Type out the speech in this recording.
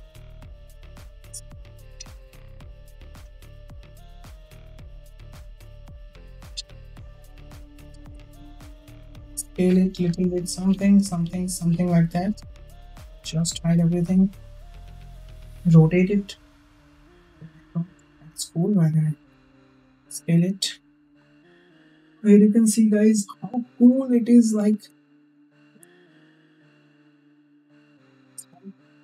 Scale it little bit, something like that. Just hide everything. Rotate it. That's cool. We're gonna scale it. Here you can see, guys, how cool it is. Like,